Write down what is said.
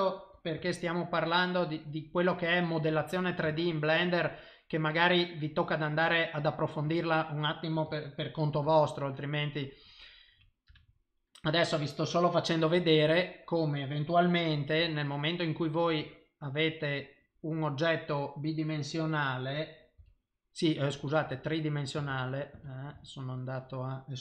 perché stiamo parlando di quello che è modellazione 3D in Blender, che magari vi tocca ad andare ad approfondirla un attimo per conto vostro, altrimenti adesso vi sto solo facendo vedere come eventualmente nel momento in cui voi avete un oggetto bidimensionale, scusate, tridimensionale, sono andato a